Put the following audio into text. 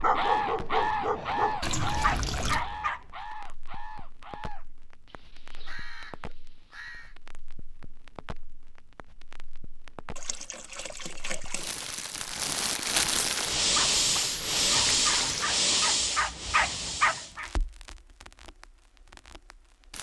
(no speech)